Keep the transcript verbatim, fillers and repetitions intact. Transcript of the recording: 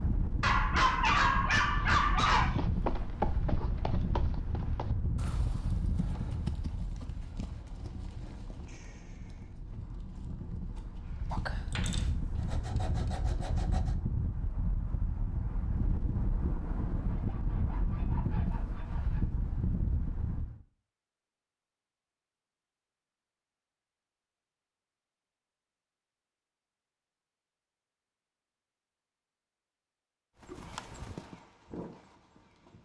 (no speech)